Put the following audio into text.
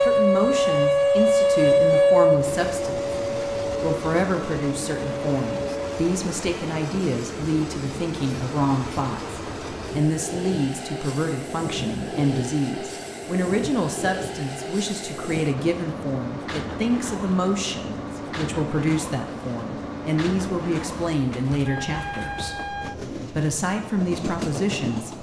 Certain motions instituted in the formless substance will forever produce certain forms. These mistaken ideas lead to the thinking of wrong thoughts, and this leads to perverted functioning and disease. When original substance wishes to create a given form, it thinks of the motions which will produce that form, and these will be explained in later chapters. But aside from these propositions,